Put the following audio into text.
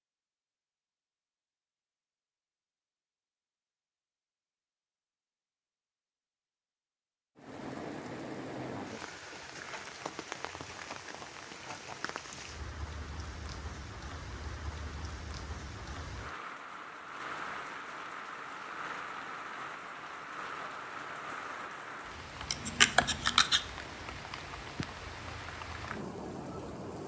(no speech)